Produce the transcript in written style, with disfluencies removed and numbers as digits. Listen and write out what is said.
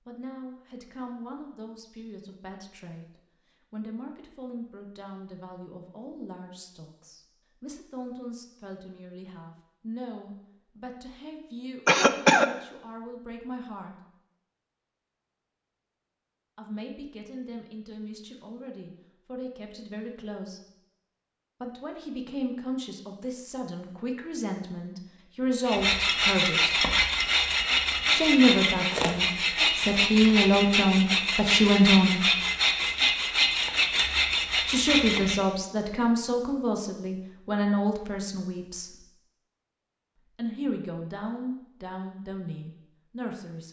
But now had come one of those periods of bad trade, when the market falling brought down the value of all large stocks. Mr. Thornton's fell to nearly half. "No, but to have you what you are will break my heart. I've maybe getting them into a mischief already, for they kept it very close." But when he became conscious of this sudden, quick resentment, he resolved to curb it. "Jane never touched them," said he in a low tone, but she went on. She shook with the sobs that come so convulsively when an old person weeps. "And here we go down, down, down, Nursery,